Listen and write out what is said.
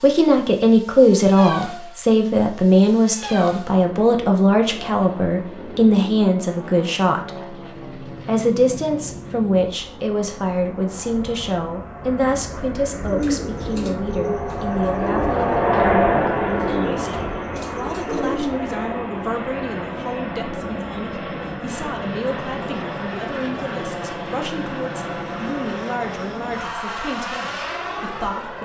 We cannot get any clues at all, save that the man was killed by a bullet of large caliber in the hands of a good shot, as the distance from which it was fired would seem to show, and thus Quintus Oakes became the leader in the unraveling of the mystery. For all the clashing of his armor reverberating in the hollow depths of his helmet, he saw a mail-clad figure from the other end of the lists, rushing towards him, looming larger and larger as they came together. He thought